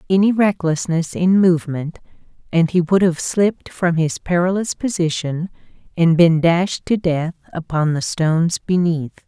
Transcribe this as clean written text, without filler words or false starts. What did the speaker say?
any recklessness in movement, and he would have slipped from his perilous position and been dashed to death upon the stones beneath.